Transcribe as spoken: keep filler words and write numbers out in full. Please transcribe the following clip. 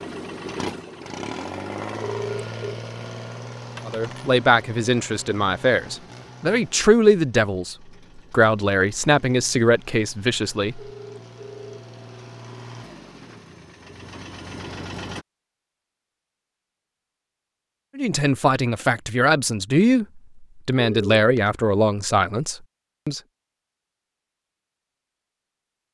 Rather lay back of his interest in my affairs. Very truly the devil's, growled Larry, snapping his cigarette case viciously. You don't intend fighting the fact of your absence, do you? Demanded Larry after a long silence.